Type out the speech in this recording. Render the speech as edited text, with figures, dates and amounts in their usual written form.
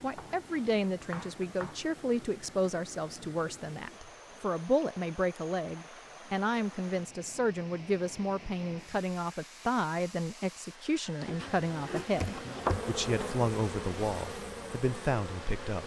Why, every day in the trenches we go cheerfully to expose ourselves to worse than that. For a bullet may break a leg, and I am convinced a surgeon would give us more pain in cutting off a thigh than an executioner in cutting off a head. Which she had flung over the wall, had been found and picked up.